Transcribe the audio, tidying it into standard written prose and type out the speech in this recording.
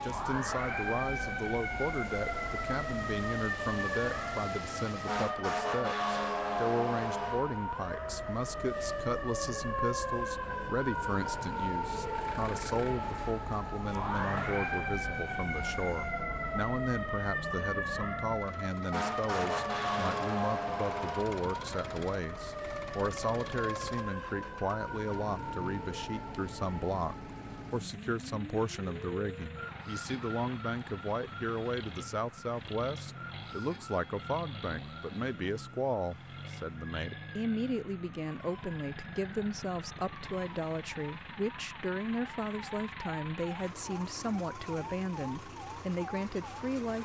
Just inside the rise of the low quarterdeck, the cabin being entered from the deck by the descent of a couple of steps, there were ranged boarding pikes, muskets, cutlasses, and pistols, ready for instant use. Not a soul of the full complement of men on board were visible from the shore. Now and then perhaps the head of some taller hand than his fellows might loom up above the bulwarks at the waist, or a solitary seaman creep quietly aloft to reeve a sheet through some block, or secure some portion of the rigging. You see the long bank of white here away to the south-southwest? It looks like a fog bank, but may be a squall, said the mate. They immediately began openly to give themselves up to idolatry, which, during their father's lifetime, they had seemed somewhat to abandon, and they granted free